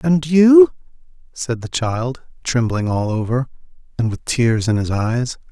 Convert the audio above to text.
"And you?" said the child, trembling all over, and with tears in his eyes.